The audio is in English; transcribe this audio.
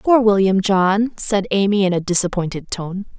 "Poor William John," said Amy in a disappointed tone.